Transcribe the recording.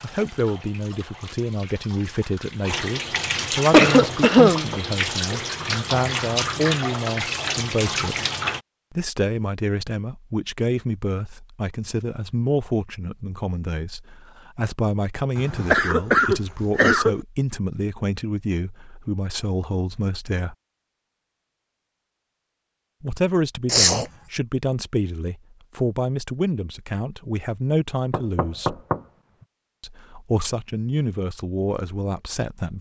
I hope there will be no difficulty in our getting refitted at Naples, so rather than must be constantly hurricanes, and vanguard, all new masts and bowsprits. This day, my dearest Emma, which gave me birth, I consider as more fortunate than common days, as by my coming into this world it has brought me so intimately acquainted with you, who my soul holds most dear. Whatever is to be done should be done speedily, for by Mr. Wyndham's account we have no time to lose, or such an universal war as will upset that